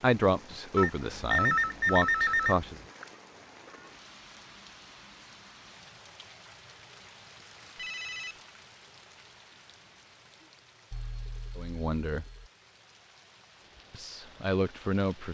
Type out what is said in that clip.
I dropped over the side, walked cautiously. Wonder. I looked for no